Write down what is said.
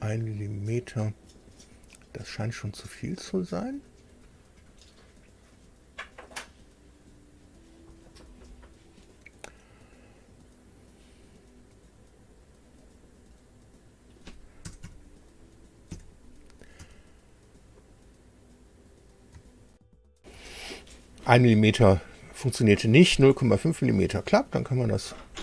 1 mm. Das scheint schon zu viel zu sein. Ein Millimeter funktionierte nicht, 0,5 mm klappt, dann kann man das